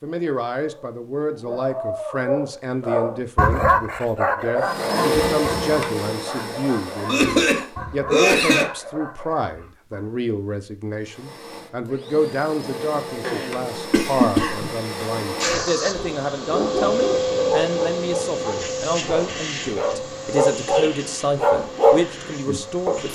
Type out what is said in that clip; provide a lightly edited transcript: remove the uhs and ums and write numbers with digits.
Familiarized by the words alike of friends and the indifferent to the thought of death, he becomes gentle and subdued, yet more perhaps through pride than real resignation, and would go down to darkness at last hard and unblinded. If there's anything I haven't done, tell me, and lend me a sovereign, and I'll go and do it. It is a decoded cipher, which can be restored with